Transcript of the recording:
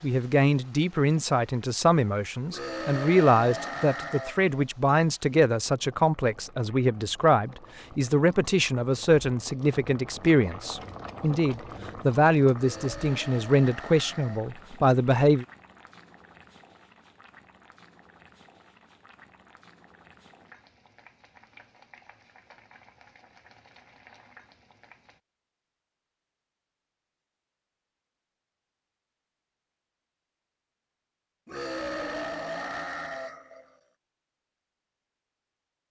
We have gained deeper insight into some emotions and realized that the thread which binds together such a complex as we have described is the repetition of a certain significant experience. Indeed, the value of this distinction is rendered questionable by the behavior